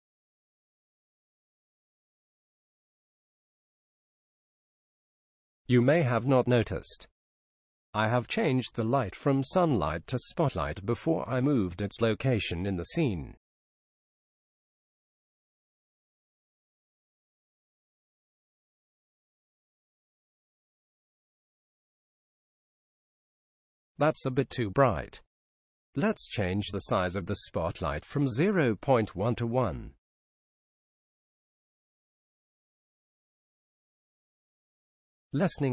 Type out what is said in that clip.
You may have not noticed. I have changed the light from sunlight to spotlight before I moved its location in the scene. That's a bit too bright. Let's change the size of the spotlight from 0.1 to 1. Lessening